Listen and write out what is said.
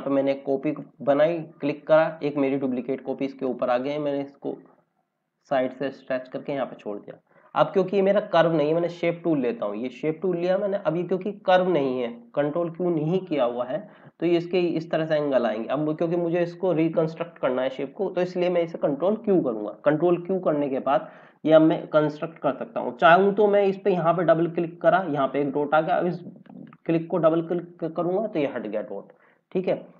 तो मैंने कॉपी बनाई, क्लिक करा, एक मेरी डुप्लीकेट कॉपी इसके ऊपर आ गई, मैंने इसको साइड से स्ट्रेच करके यहाँ पे छोड़ दिया। अब क्योंकि ये मेरा कर्व नहीं है, मैंने शेप टूल लेता हूँ, ये शेप टूल लिया मैंने। अब ये क्योंकि कर्व नहीं है, कंट्रोल क्यू नहीं किया हुआ है, तो ये इसके इस तरह से एंगल आएंगे। अब क्योंकि मुझे इसको रिकंस्ट्रक्ट करना है शेप को, तो इसलिए मैं इसे कंट्रोल क्यू करूंगा। कंट्रोल क्यू करने के बाद ये अब मैं कंस्ट्रक्ट कर सकता हूँ। चाहूँ तो मैं इस पे यहाँ पे डबल क्लिक करा, यहाँ पे एक डॉट आ गया, अब इस क्लिक को डबल क्लिक करूंगा तो ये हट गया डॉट। ठीक है,